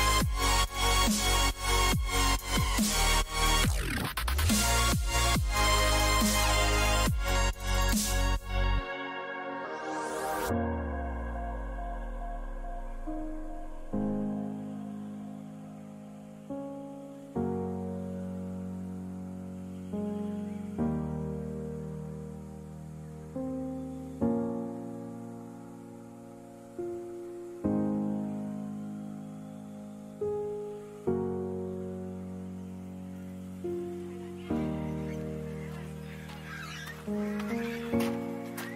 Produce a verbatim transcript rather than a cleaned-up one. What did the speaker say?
(no speech)